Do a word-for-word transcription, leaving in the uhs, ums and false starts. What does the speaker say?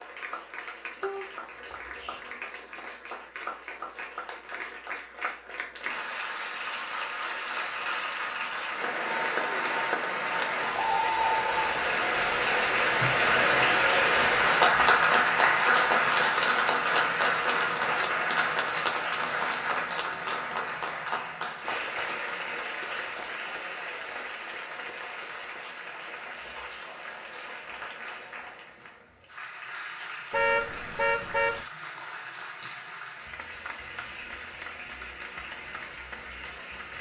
(no speech)